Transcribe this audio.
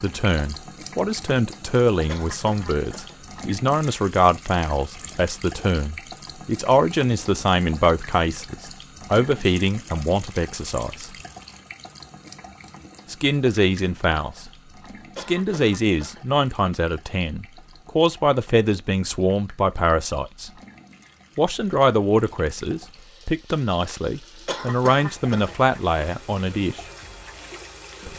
The tern. What is termed turling with songbirds is known as regard fowls, as the tern. Its origin is the same in both cases: overfeeding and want of exercise. Skin disease in fowls. Skin disease is, 9 times out of 10, caused by the feathers being swarmed by parasites. Wash and dry the watercresses, pick them nicely, and arrange them in a flat layer on a dish.